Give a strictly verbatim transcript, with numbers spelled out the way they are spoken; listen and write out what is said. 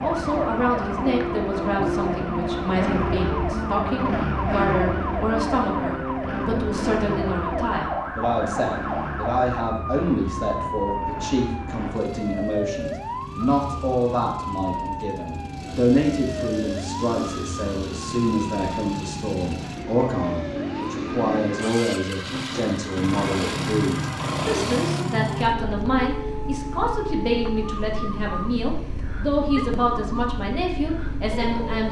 Also, around his neck there was wrapped something which might have been a stocking, garter, or a stomacher, but was certainly not a tie. But I would say that I have only set forth the chief conflicting emotions. Not all that might be given. Donated freedom strikes its sails as soon as there comes a storm or calm, which requires always a gentle and moderate breeze. Justus, that captain of mine, is constantly begging me to let him have a meal, though he is about as much my nephew as I am